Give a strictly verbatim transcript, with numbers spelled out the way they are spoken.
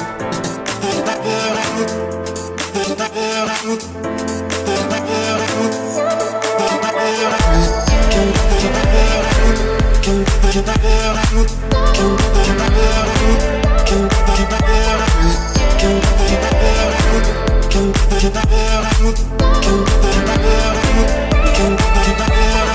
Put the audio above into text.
(no speech)